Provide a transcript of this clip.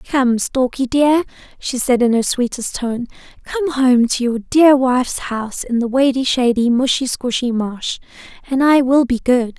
"Come, Storky dear," she said in her sweetest tone, "come home to your dear wife's house in the wady, shady, mushy, squishy marsh, and I will be good.